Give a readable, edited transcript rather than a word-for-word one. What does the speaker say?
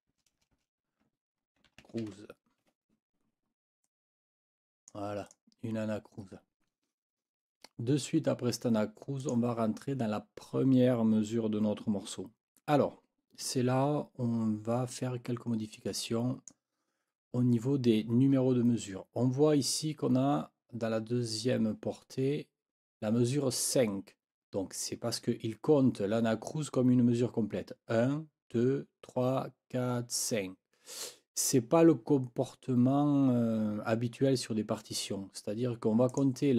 Cruz. Voilà, une Anna Cruz. De suite, après cette Anna Cruz, on va rentrer dans la première mesure de notre morceau. Alors, c'est là où on va faire quelques modifications au niveau des numéros de mesure. On voit ici qu'on a dans la deuxième portée la mesure 5. Donc, c'est parce qu'il compte l'Anna Cruz comme une mesure complète. 1, 2, 3, 4, 5. C'est pas le comportement habituel sur des partitions. C'est-à-dire qu'on va compter